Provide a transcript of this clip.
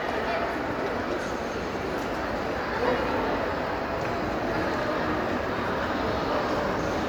(no speech)